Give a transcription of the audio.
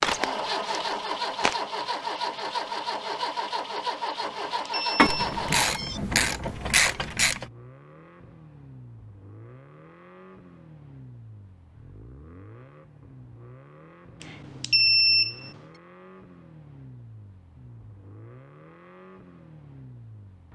(no speech)